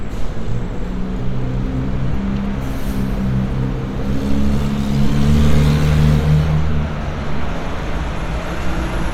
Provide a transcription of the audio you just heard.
(no speech)